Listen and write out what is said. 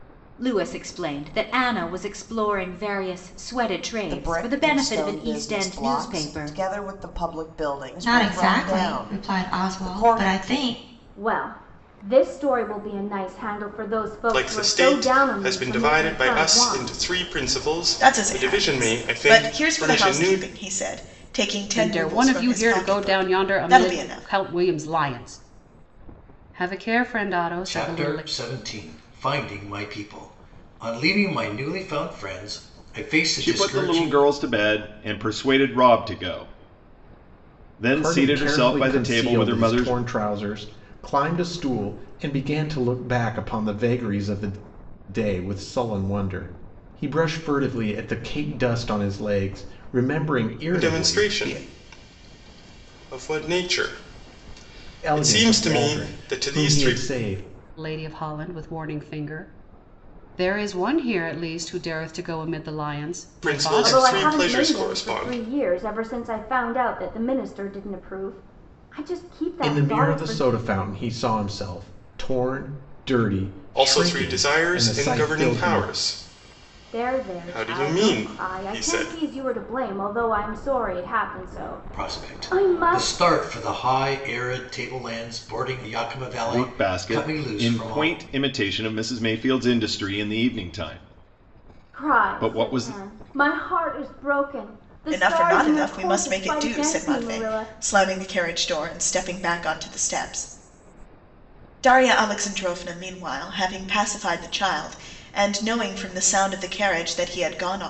Lewis explained that Anna was exploring various sweated trades for the benefit of an East End newspaper. Together with the public buildings. Not exactly, replied Oswald, but I think... Well, this story will be a nice handle for those folks like who are so down on me. Has been divided by us into 3 principles. That's as it division may, I think, but here's for the housekeeping, he said, taking 10 dare one of you here to go down yonder amid Count William's lions. Have a care, friend Otto. Chapter 17. Finding my people. On leaving my newly found friends, I faced a discouraging... She put the little girls to bed and persuaded Rob to go. Then seated herself by the table with her mother's torn trousers, climbed a stool, and began to look back upon the vagaries of the day with sullen wonder. He brushed furtively at the caked dust on his legs, remembering irritably... A demonstration. Of what nature? It seems to me that to these 3... Lady of Holland with warning finger. There is one here, at least, who dareth to go amid the lions. Principles of 3 pleasures correspond. For 3 years, ever since I found out that the minister didn't approve. I just keep that. In the mirror of the soda fountain, he saw himself, torn, dirty, also 3 desires and governing powers. There. How do you mean? I can't tease you were to blame, although I'm sorry it happened so. Prospect. The start for the high, arid tablelands bordering the Yakima Valley. Fruit basket in quaint imitation of Mrs. Mayfield's industry in the evening time. Cry. But what was my heart is broken. Enough or not enough, we must make it do, said Matvey, slamming the carriage door and stepping back onto the steps. Darya Alexandrovna, meanwhile, having pacified the child, and knowing from the sound of the carriage that he had gone